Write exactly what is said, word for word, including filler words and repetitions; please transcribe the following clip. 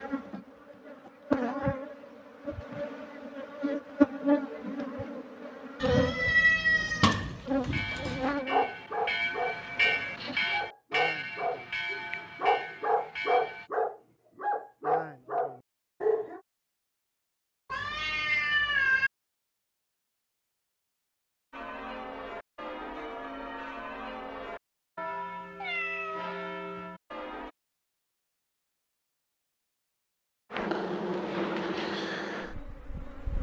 (no speech)